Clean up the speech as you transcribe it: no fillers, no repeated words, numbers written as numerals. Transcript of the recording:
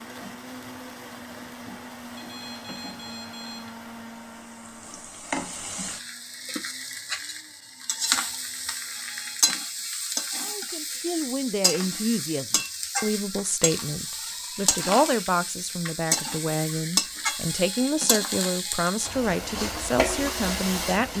Still win their enthusiasm. Believable statement. Lifted all their boxes from the back of the wagon, and taking the circular, promised to write to the Excelsior Company that